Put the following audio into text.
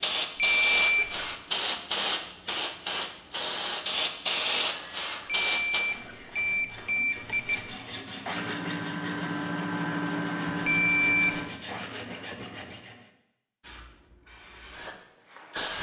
(no speech)